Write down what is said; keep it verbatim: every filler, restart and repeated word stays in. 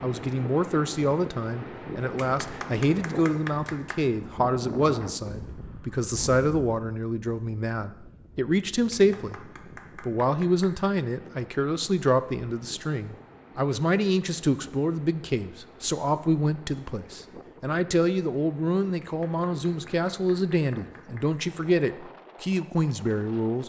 I was getting more thirsty all the time, and at last I hated to go to the mouth of the cave, hot as it was inside, because the sight of the water nearly drove me mad. It reached him safely, but while he was untying it, I carelessly dropped the end of the string. I was mighty anxious to explore the big caves, so off we went to the place. And I tell you, the old ruin they call Montezuma's Castle is a dandy, and don't you forget it. Key of Queensberry rules,